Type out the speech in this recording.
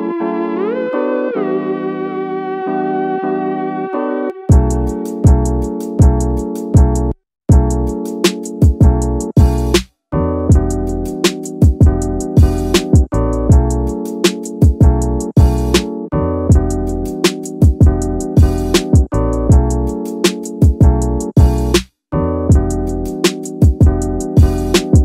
(no speech)